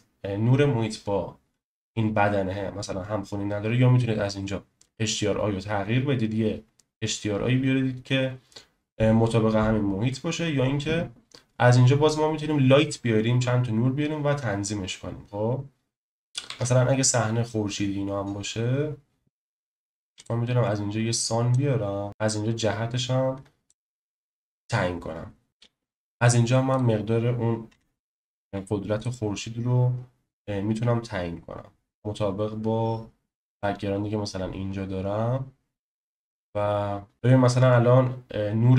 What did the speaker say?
نور محیط با این بدنه مثلا همخونی نداره، یا میتونید از اینجا HDRI رو تغییر بدید، یه HDRI بیارید که مطابق همین محیط باشه، یا اینکه از اینجا باز ما میتونیم لایت بیاریم، چند تا نور بیاریم و تنظیمش کنیم. خب مثلا اگه صحنه خورشیدی اینا هم باشه، من میتونم از اینجا یه سان بیارم، از اینجا جهتش هم تعیین کنم، از اینجا من مقدار اون قدرت خورشید رو میتونم تعیین کنم مطابق با بک‌گراندی که مثلا اینجا دارم. و ببین مثلا الان نور